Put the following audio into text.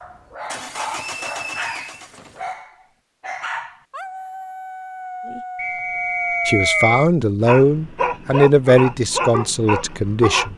She was found alone and in a very disconsolate condition.